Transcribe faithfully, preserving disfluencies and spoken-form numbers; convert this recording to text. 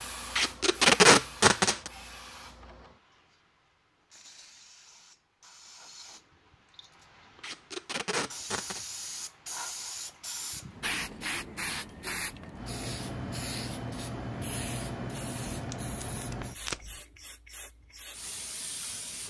(no speech)